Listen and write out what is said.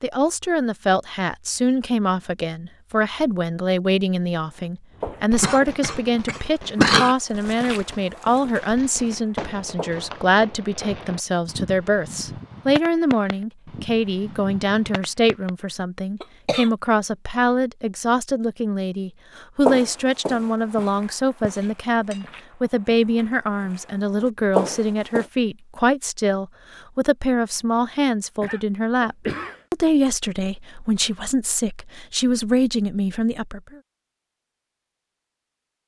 The ulster and the felt hat soon came off again, for a headwind lay waiting in the offing, and the Spartacus began to pitch and toss in a manner which made all her unseasoned passengers glad to betake themselves to their berths. Later in the morning, Katy, going down to her stateroom for something, came across a pallid, exhausted-looking lady who lay stretched on one of the long sofas in the cabin, with a baby in her arms and a little girl sitting at her feet, quite still, with a pair of small hands folded in her lap. All day yesterday, when she wasn't sick, she was raging at me from the upper berth.